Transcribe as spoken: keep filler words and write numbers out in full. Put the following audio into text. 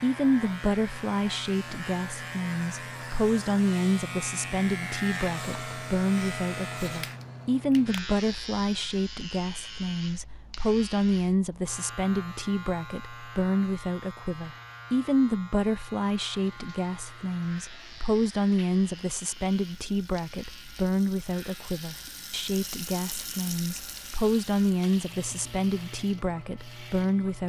Even the butterfly-shaped gas flames posed on the ends of the suspended T-bracket burned without a quiver. Even the butterfly-shaped gas flames posed on the ends of the suspended T-bracket burned without a quiver. Even the butterfly-shaped gas flames posed on the ends of the suspended T-bracket burned without a quiver. Shaped gas flames posed on the ends of the suspended T-bracket burned without